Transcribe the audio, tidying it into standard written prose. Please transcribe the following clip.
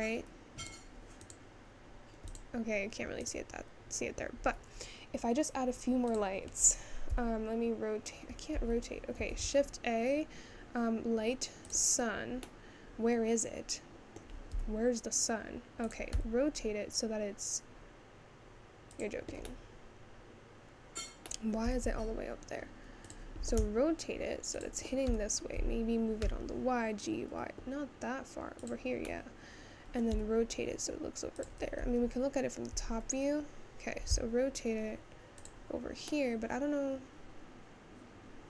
right? Okay, I can't really see it there, but if I just add a few more lights, let me rotate. I can't rotate. Okay, Shift A, light sun. Where is it? Where's the sun? Okay, rotate it so that it's, you're joking. Why is it all the way up there? So rotate it so that it's hitting this way. Maybe move it on the Y, G, Y, not that far, over here, yeah. And then rotate it so it looks over there. I mean, we can look at it from the top view. Okay, so rotate it over here, but I don't know.